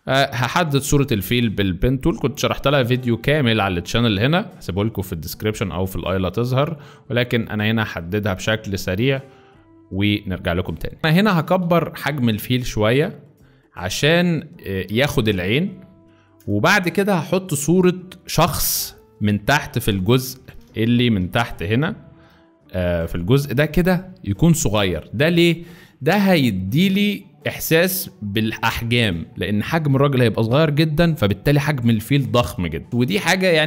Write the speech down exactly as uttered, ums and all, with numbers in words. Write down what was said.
أه هحدد صورة الفيل بالبن تول، كنت شرحت لها فيديو كامل على التشانل هنا، هسيبه لكم في الديسكريبشن او في الايلا تظهر، ولكن انا هنا هحددها بشكل سريع ونرجع لكم تاني. انا هنا هكبر حجم الفيل شوية عشان ياخد العين، وبعد كده هحط صورة شخص من تحت في الجزء اللي من تحت هنا في الجزء ده كده يكون صغير. ده ليه؟ ده هيديلي احساس بالاحجام، لان حجم الراجل هيبقى صغير جدا فبالتالي حجم الفيل ضخم جدا، ودي حاجة يعني